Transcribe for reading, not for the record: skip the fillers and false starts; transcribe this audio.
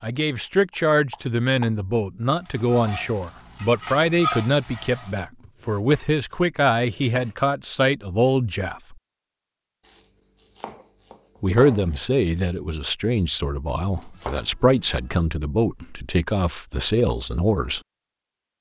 I gave strict charge to the men in the boat not to go on shore, but Friday could not be kept back, for with his quick eye he had caught sight of old Jaf. We heard them say that it was a strange sort of isle, for that sprites had come to the boat to take off the sails and oars.